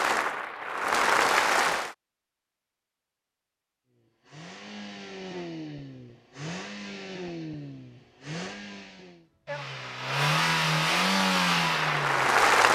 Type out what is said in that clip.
(no speech)